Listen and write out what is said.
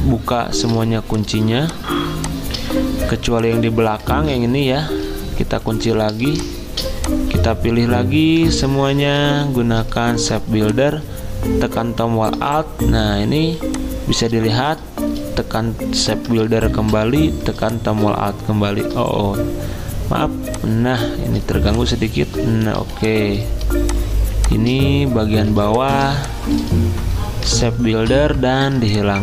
buka semuanya kuncinya, kecuali yang di belakang, yang ini ya. Kita kunci lagi, kita pilih lagi semuanya, gunakan shape builder, tekan tombol alt. Nah, ini bisa dilihat, tekan shape builder kembali, tekan tombol alt kembali. Maaf, nah ini terganggu sedikit. Nah, oke. Ini bagian bawah shape builder dan dihilangkan.